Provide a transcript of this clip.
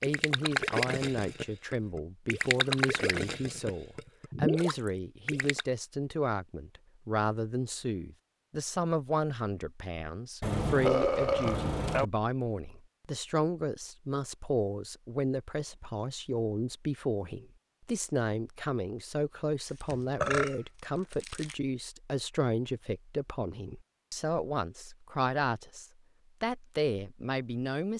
Even his iron nature trembled before the misery he saw, a misery he was destined to augment rather than soothe. The sum of £100, free of duty, by morning. The strongest must pause when the precipice yawns before him. This name coming so close upon that word, comfort produced a strange effect upon him. So at once cried Artus, "That there may be no mistake.